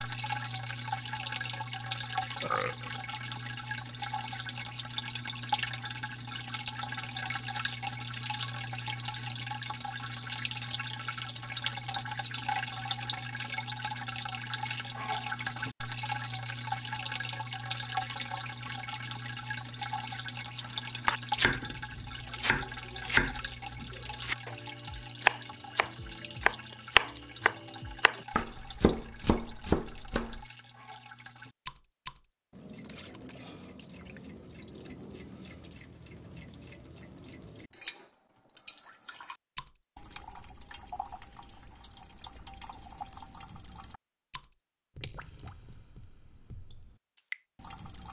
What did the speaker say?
Alright.